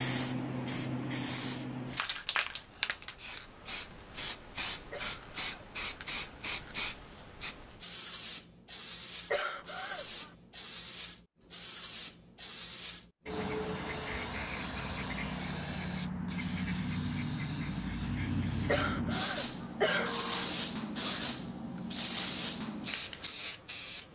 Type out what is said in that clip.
(no speech)